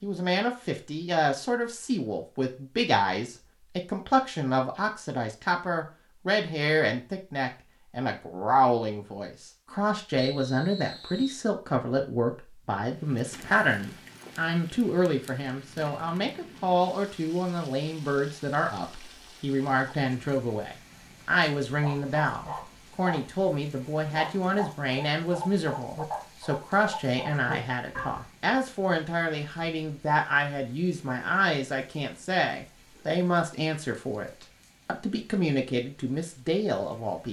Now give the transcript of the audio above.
He was a man of 50, a sort of sea-wolf with big eyes, a complexion of oxidized copper, red hair and thick neck, and a growling voice. Crossjay was under that pretty silk coverlet worked by the Miss Pattern. I'm too early for him, so I'll make a call or two on the lame birds that are up, he remarked and drove away. I was ringing the bell. Corny told me the boy had you on his brain and was miserable, so Crossjay and I had a talk. As for entirely hiding that I had used my eyes, I can't say. They must answer for it. Not to be communicated to Miss Dale, of all people.